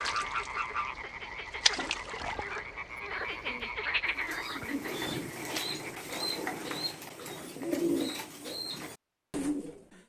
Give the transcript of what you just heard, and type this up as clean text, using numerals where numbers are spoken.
(no speech)